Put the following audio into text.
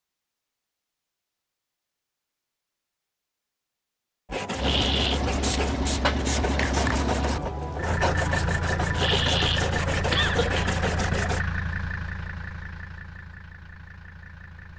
(no speech)